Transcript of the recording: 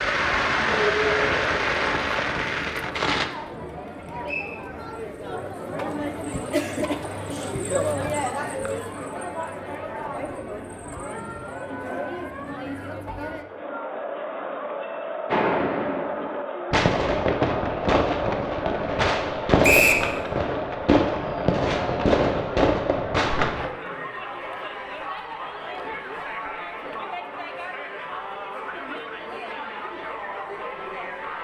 (no speech)